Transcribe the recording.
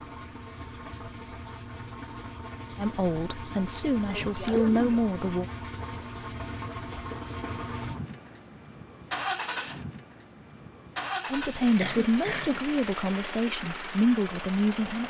I am old, and soon I shall feel no more the warmth. Entertained us with most agreeable conversation, mingled with amusing anecdotes.